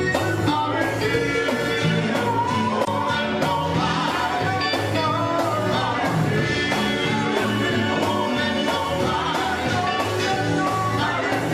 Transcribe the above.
(no speech)